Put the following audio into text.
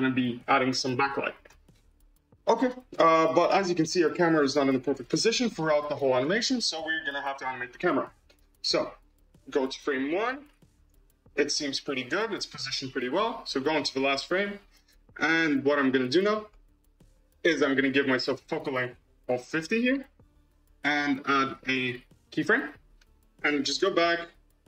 going to be adding some backlight. Okay, but as you can see, our camera is not in the perfect position throughout the whole animation, so we're going to have to animate the camera. So, go to frame 1. It seems pretty good. It's positioned pretty well. So go into the last frame. And what I'm going to do now is I'm going to give myself a focal length of 50 here and add a keyframe. And just go back